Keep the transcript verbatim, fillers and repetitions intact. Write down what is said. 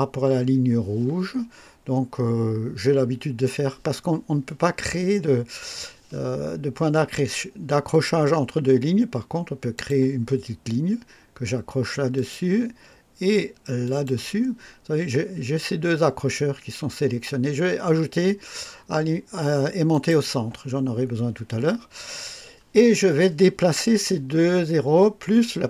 après la ligne rouge. Donc euh, j'ai l'habitude de faire, parce qu'on ne peut pas créer de, euh, de point d'accrochage entre deux lignes. Par contre, on peut créer une petite ligne que j'accroche là-dessus et là-dessus. Vous savez, j'ai ces deux accrocheurs qui sont sélectionnés. Je vais ajouter à, à aimanter au centre, j'en aurai besoin tout à l'heure. Et je vais déplacer ces deux zéros plus la